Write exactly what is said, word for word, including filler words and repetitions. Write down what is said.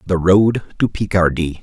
The Road to Picardy.